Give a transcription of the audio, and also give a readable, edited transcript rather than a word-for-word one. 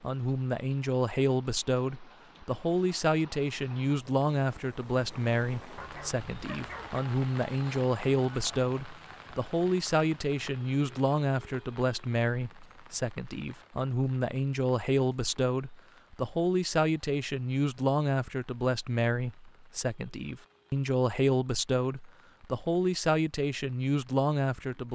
on whom the angel hail bestowed, the holy salutation used long after to blessed Mary, second Eve, on whom the angel hail bestowed, the holy salutation used long after to blessed Mary, second Eve, on whom the angel hail bestowed, the holy salutation used long after to blessed Mary, second Eve, angel hail bestowed, the holy salutation used long after to